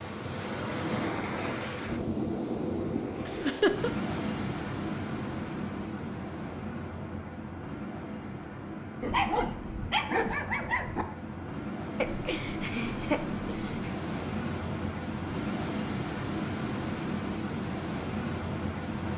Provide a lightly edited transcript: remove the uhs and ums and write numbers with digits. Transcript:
(no speech)